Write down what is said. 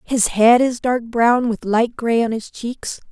His head is dark brown with light gray on his cheeks.